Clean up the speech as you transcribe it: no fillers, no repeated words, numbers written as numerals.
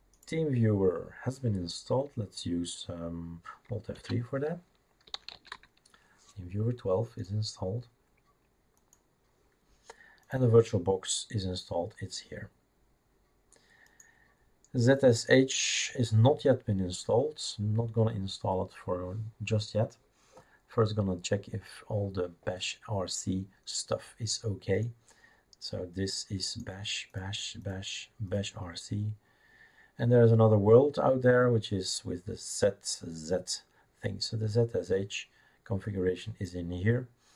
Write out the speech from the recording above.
TeamViewer has been installed. Let's use Alt F3 for that. TeamViewer 12 is installed. And the VirtualBox is installed. It's here. ZSH is not yet been installed. I'm not going to install it for just yet. First going to check if all the bash RC stuff is okay. So this is bash RC. And there's another world out there which is with the ZZ thing. So the ZSH configuration is in here.